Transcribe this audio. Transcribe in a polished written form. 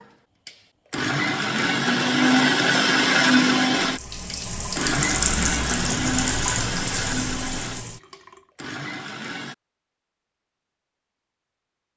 (no speech)